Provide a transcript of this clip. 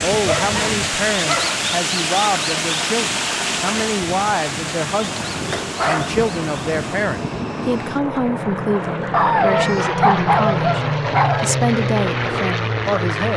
Oh, how many parents has he robbed of their children? How many wives of their husbands and children of their parents? He had come home from Cleveland, where she was attending college, to spend a day at the fair. Above his head,